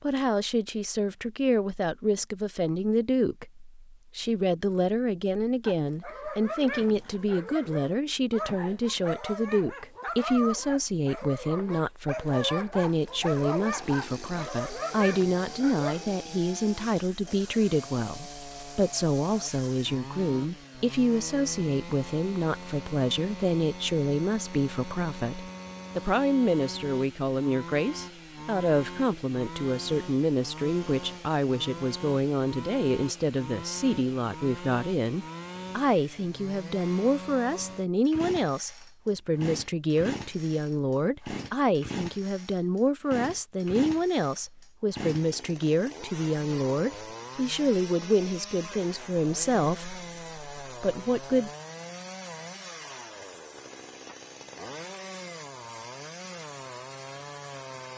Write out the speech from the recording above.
But how should she serve Tregear without risk of offending the Duke? She read the letter again and again, and thinking it to be a good letter, she determined to show it to the Duke. If you associate with him not for pleasure, then it surely must be for profit. I do not deny that he is entitled to be treated well, but so also is your groom. If you associate with him not for pleasure, then it surely must be for profit. The Prime Minister, we call him, your Grace, out of compliment to a certain ministry which I wish it was going on today instead of the seedy lot we've got in. I think you have done more for us than anyone else, whispered Miss Tregear to the young lord. I think you have done more for us than anyone else, whispered Miss Tregear to the young lord. He surely would win his good things for himself, but what good...